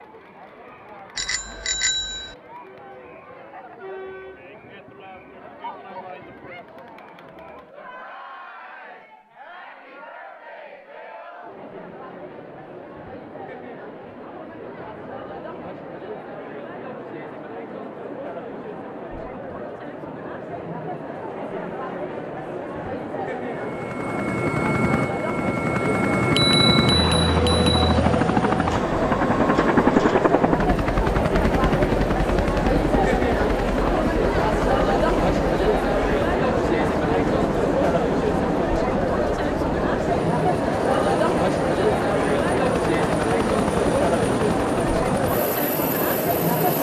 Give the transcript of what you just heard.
(no speech)